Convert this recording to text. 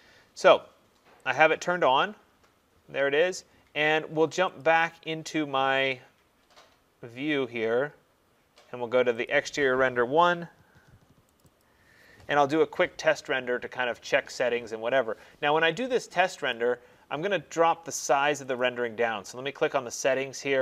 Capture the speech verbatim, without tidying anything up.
So I have it turned on. There it is. And we'll jump back into my view here, and we'll go to the exterior render one. And I'll do a quick test render to kind of check settings and whatever. Now when I do this test render, I'm going to drop the size of the rendering down. So let me click on the settings here.